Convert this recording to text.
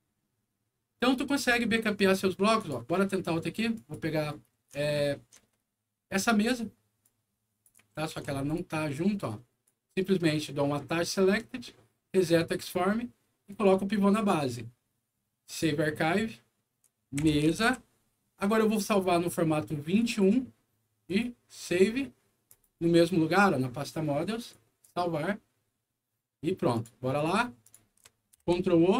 Então, tu consegue backupear seus blocos. Ó. Bora tentar outra aqui. Vou pegar essa mesa. Tá? Só que ela não tá junto. Ó. Simplesmente dou um attach selected, reseto xform e coloco o pivô na base. Save archive, mesa. Agora eu vou salvar no formato 21 e save no mesmo lugar, ó, na pasta models, salvar e pronto. Bora lá, Ctrl O,